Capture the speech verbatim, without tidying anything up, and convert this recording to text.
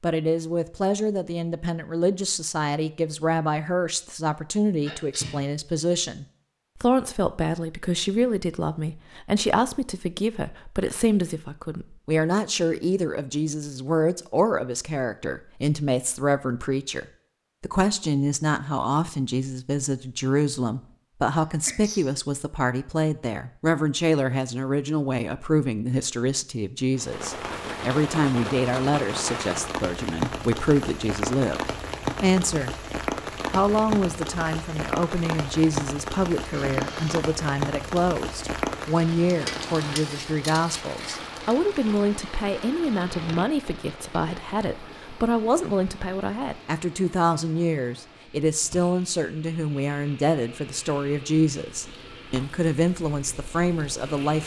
but it is with pleasure that the Independent Religious Society gives Rabbi Hirsch this opportunity to explain his position. Florence felt badly because she really did love me, and she asked me to forgive her, but it seemed as if I couldn't. We are not sure either of Jesus' words or of his character, intimates the Reverend Preacher. The question is not how often Jesus visited Jerusalem, but how conspicuous was the part he played there. Reverend Shaler has an original way of proving the historicity of Jesus. Every time we date our letters, suggests the clergyman, we prove that Jesus lived. Answer. How long was the time from the opening of Jesus' public career until the time that it closed? One year, according to the three Gospels. I would have been willing to pay any amount of money for gifts if I had had it, but I wasn't willing to pay what I had. After two thousand years, it is still uncertain to whom we are indebted for the story of Jesus, and could have influenced the framers of the life